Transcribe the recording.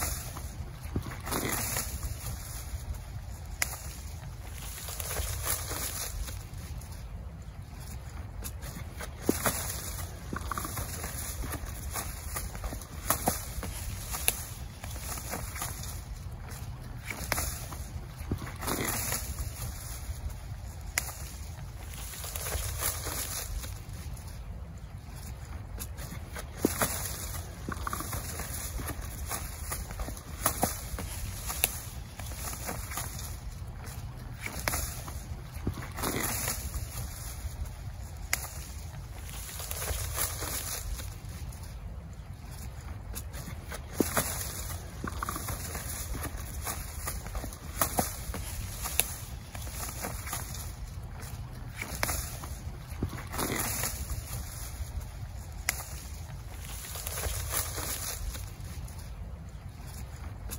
(no speech)